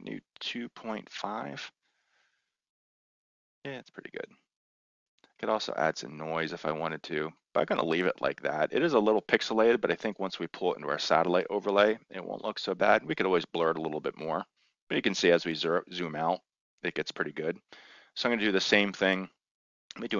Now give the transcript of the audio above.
new 2.5. Yeah, it's pretty good. Could also add some noise if I wanted to, but I'm going to leave it like that. It is a little pixelated, but I think once we pull it into our satellite overlay, it won't look so bad. We could always blur it a little bit more, but you can see as we zoom out, it gets pretty good. So I'm going to do the same thing. Let me do